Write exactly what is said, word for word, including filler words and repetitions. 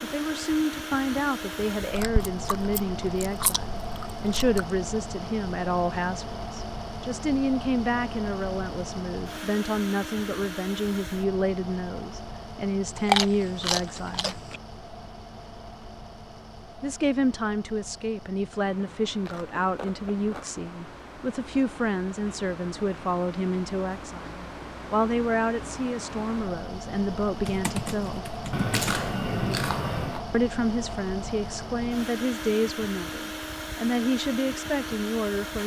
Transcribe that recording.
But they were soon to find out that they had erred in submitting to the exile, and should have resisted him at all hazards. Justinian came back in a relentless mood, bent on nothing but revenging his mutilated nose and his ten years of exile. This gave him time to escape, and he fled in a fishing boat out into the Euxine, with a few friends and servants who had followed him into exile. While they were out at sea, a storm arose, and the boat began to fill. Parted from his friends, he exclaimed that his days were numbered, and that he should be expecting the order for